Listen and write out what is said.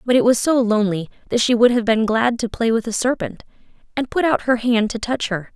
but it was so lonely that she would have been glad to play with a serpent, and put out her hand to touch her.